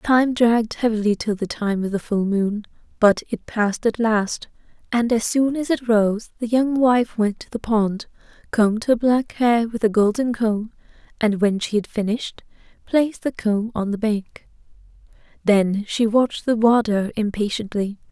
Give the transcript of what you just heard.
Time dragged heavily till the time of the full moon, but it passed at last, and as soon as it rose, the young wife went to the pond, combed her black hair with a golden comb, and when she had finished, placed the comb on the bank. Then she watched the water impatiently,